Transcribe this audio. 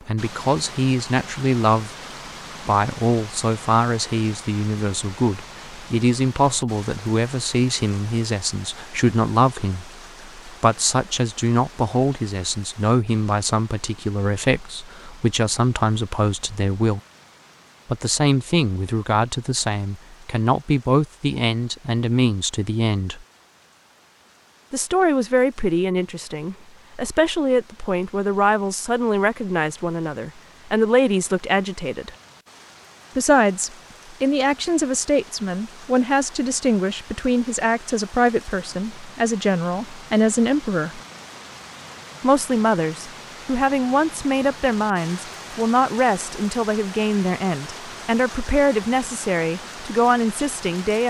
And because he is naturally loved by all so far as he is the universal good, it is impossible that whoever sees him in his essence should not love him. But such as do not behold his essence know him by some particular effects, which are sometimes opposed to their will. But the same thing with regard to the same cannot be both the end and a means to the end. The story was very pretty and interesting, especially at the point where the rivals suddenly recognized one another, and the ladies looked agitated. Besides, in the actions of a statesman, one has to distinguish between his acts as a private person, as a general, and as an emperor. Mostly mothers, who having once made up their minds, will not rest until they have gained their end, and are prepared, if necessary, to go on insisting day